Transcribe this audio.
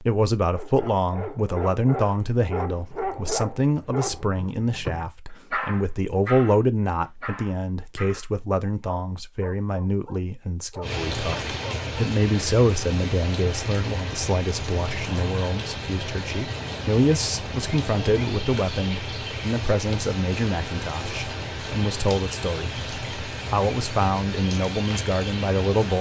It was about a foot long, with a leathern thong to the handle, with something of a spring in the shaft, and with the oval loaded knot at the end cased with leathern thongs very minutely and skillfully cut. "It may be so," said Madame Goesler, without the slightest blush in the world suffused her cheek. Milius was confronted with the weapon in the presence of Major Mackintosh, and was told its story. How it was found in the nobleman's garden by the little boy